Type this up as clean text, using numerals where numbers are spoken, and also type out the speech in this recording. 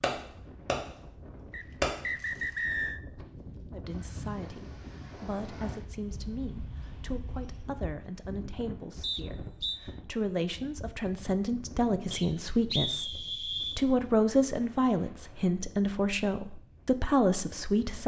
lived in society, but, as it seems to me, to a quite other and unattainable sphere, to relations of transcendent delicacy and sweetness, to what roses and violets hint and foreshow, the palace of sweet